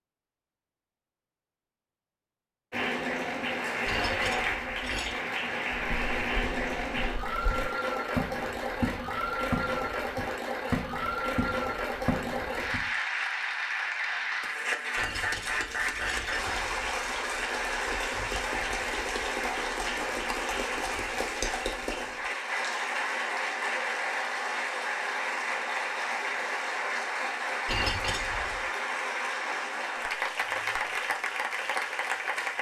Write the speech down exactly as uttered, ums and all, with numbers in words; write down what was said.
(no speech)